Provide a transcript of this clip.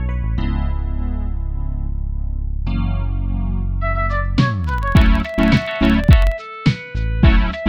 (no speech)